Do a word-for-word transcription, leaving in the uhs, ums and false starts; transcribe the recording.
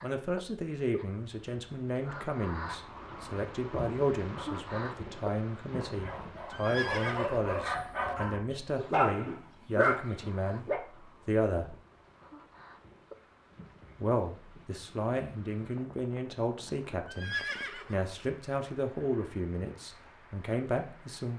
On the first of these evenings, a gentleman named Cummins, selected by the audience as one of the time committee, tied one of the bollers, and then Mister Holly, the other committee man, the other. Well, the sly and inconvenient old sea captain now slipped out of the hall a few minutes and came back with some